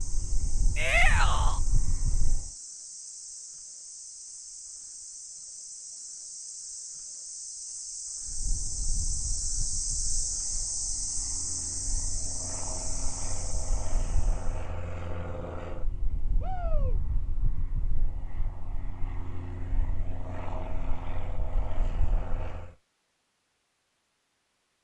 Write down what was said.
(no speech)